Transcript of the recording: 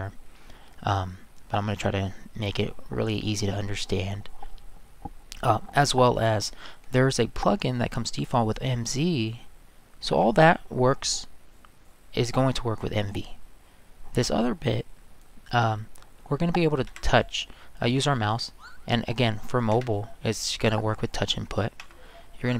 but I'm going to try to make it really easy to understand. As well as there's a plugin that comes default with MZ, so all that works is going to work with MV. This other bit, we're going to be able to touch, use our mouse, and again for mobile it's going to work with touch input. You're going